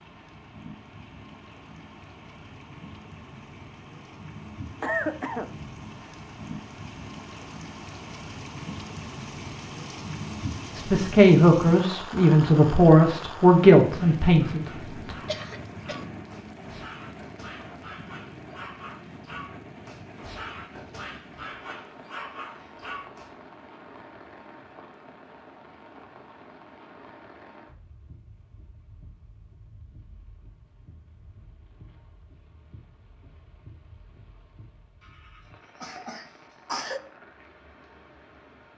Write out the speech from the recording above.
The skate hookers, even to the poorest, were gilt and painted.